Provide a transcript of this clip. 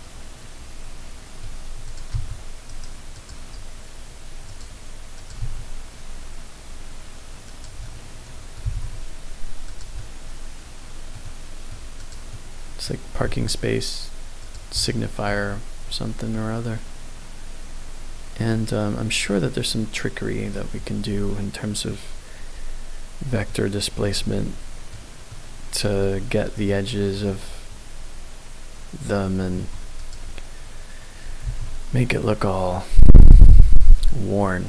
It's like parking space signifier something or other. And I'm sure that there's some trickery that we can do in terms of vector displacement to get the edges of them and make it look all worn.